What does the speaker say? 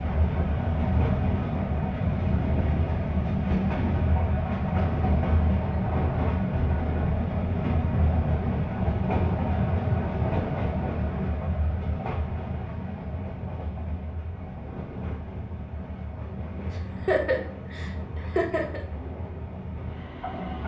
(no speech)